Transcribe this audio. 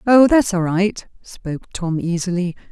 "Oh, that's all right," spoke Tom easily.